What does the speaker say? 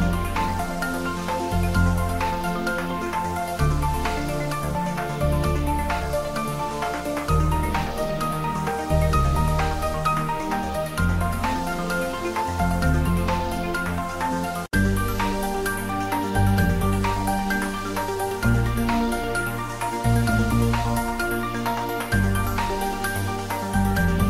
(no speech)